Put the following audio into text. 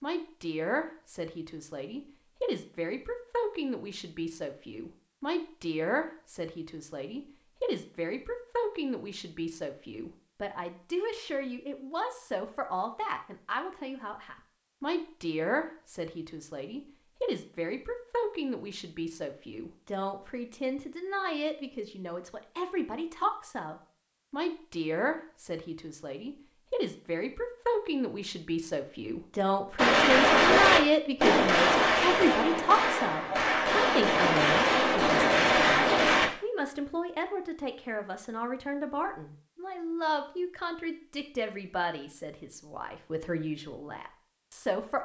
"My dear," said he to his lady, "it is very provoking that we should be so few." "My dear," said he to his lady, "it is very provoking that we should be so few." "But I do assure you it was so for all that, and I will tell you how it happened." "My dear," said he to his lady, "it is very provoking that we should be so few." "Don't pretend to deny it, because you know it's what everybody talks of." "My dear," said he to his lady, "it is very provoking that we should be so few." "Don't pretend to deny it, because you know it's what everybody talks of." "I think, Elena," we must employ Edward to take care of us in our return to Barton." "My love, you contradict everybody," said his wife, with her usual laugh. "So for